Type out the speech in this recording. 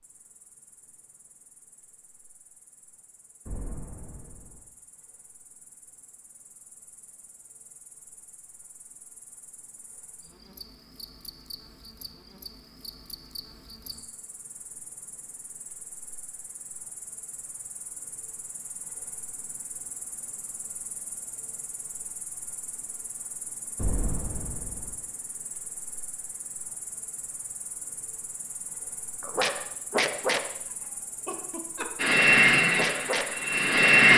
(no speech)